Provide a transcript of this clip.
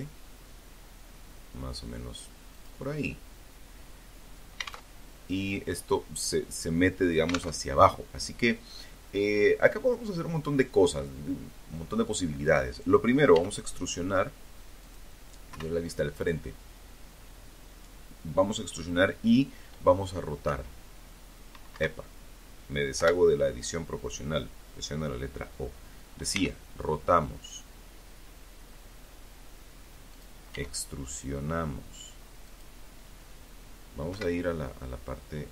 Más o menos por ahí. Y esto se mete, digamos, hacia abajo. Así que acá podemos hacer un montón de cosas, un montón de posibilidades. Lo primero, vamos a extrusionar de la vista del frente. Vamos a extrusionar y vamos a rotar. Epa, me deshago de la edición proporcional. Presiona la letra O. Decía, rotamos, extrusionamos. Vamos a ir a la parte